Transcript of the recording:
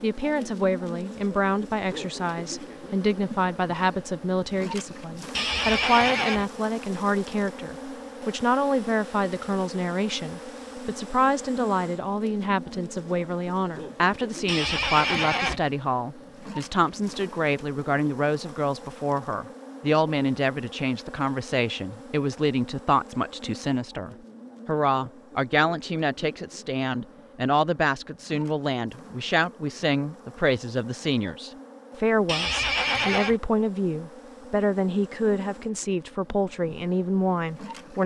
The appearance of Waverley, embrowned by exercise and dignified by the habits of military discipline, had acquired an athletic and hardy character, which not only verified the Colonel's narration, but surprised and delighted all the inhabitants of Waverley Honour. After the seniors had quietly left the study hall, Miss Thompson stood gravely regarding the rows of girls before her. The old man endeavored to change the conversation. It was leading to thoughts much too sinister. Hurrah! Our gallant team now takes its stand, and all the baskets soon will land. We shout, we sing the praises of the seniors. Fair was, from every point of view, better than he could have conceived for poultry and even wine, were